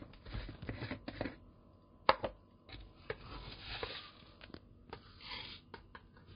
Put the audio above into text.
(no speech)